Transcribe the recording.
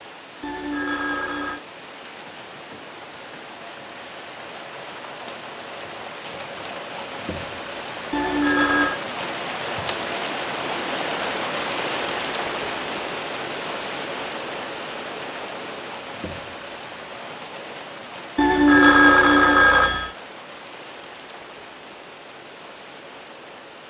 (no speech)